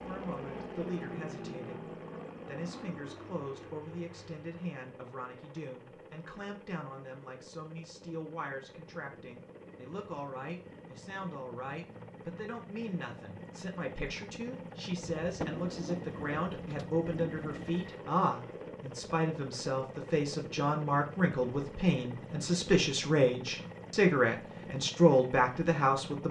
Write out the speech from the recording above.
For a moment, the leader hesitated. Then his fingers closed over the extended hand of Ronicky-Doon and clamped down on them like so many steel wires contracting. They look all right, they sound all right, but they don't mean nothing. Sent my picture to? She says, and looks as if the ground had opened under her feet. Ah! In spite of himself, the face of John Mark wrinkled with pain and suspicious rage. Cigarette, and strolled back to the house with the